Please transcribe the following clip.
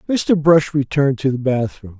Mr. Brush returned to the bathroom.